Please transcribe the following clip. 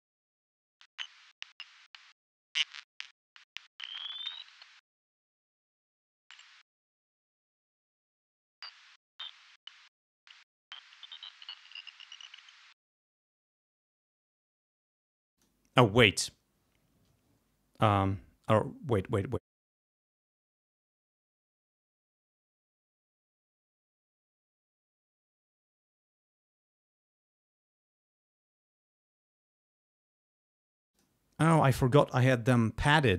Oh, wait. Wait. Oh, I forgot I had them padded.